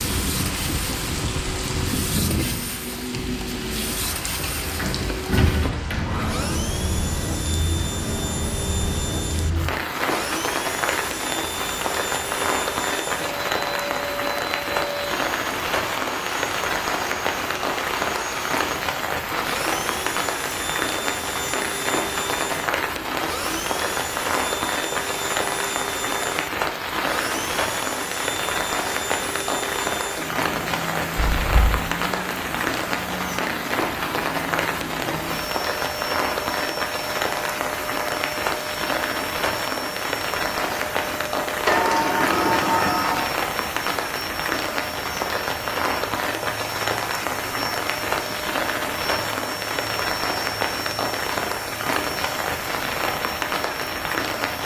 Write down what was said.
(no speech)